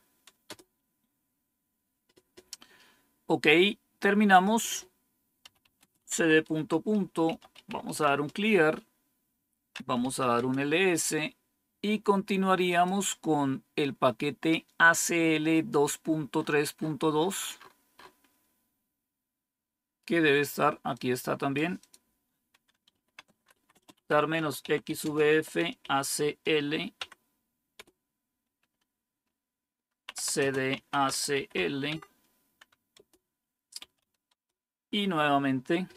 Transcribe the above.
Ok, terminamos. cd punto punto. Vamos a dar un clear. Vamos a dar un ls. Y continuaríamos con el paquete ACL 2.3.2. Que debe estar, aquí está también. Dar menos xvf ACL. cd ACL. Y nuevamente